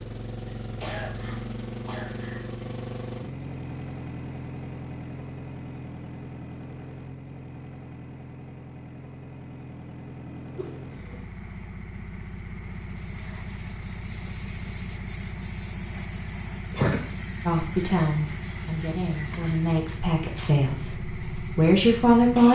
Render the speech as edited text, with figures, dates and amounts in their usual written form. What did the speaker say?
Off betimes and get in when he makes packet sales. Where's your father, boy?